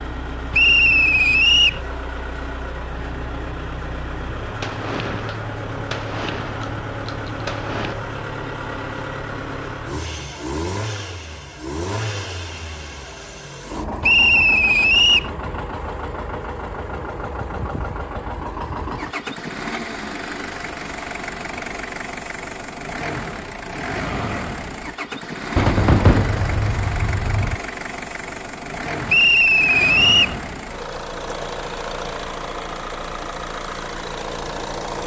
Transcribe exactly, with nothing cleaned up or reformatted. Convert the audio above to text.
(no speech)